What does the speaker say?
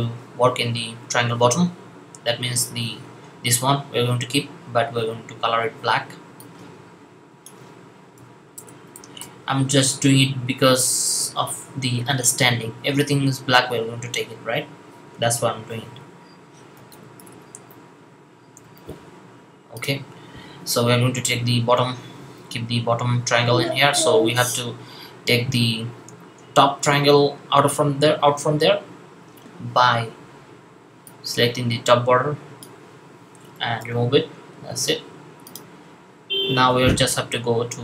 work in the triangle bottom. That means this one we're going to keep, but we're going to color it black. I'm just doing it because of the understanding. Everything is black, we're going to take it, right? That's why I'm doing it. Okay, so we're going to take the bottom, keep the bottom triangle in here. So we have to take the top triangle out from there by selecting the top border and remove it. That's it. Now we'll just have to go to